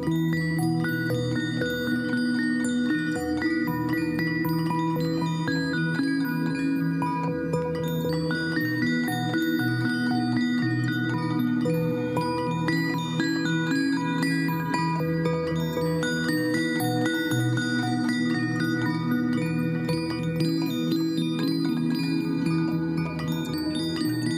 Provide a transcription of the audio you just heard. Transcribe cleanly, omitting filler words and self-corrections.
(no speech)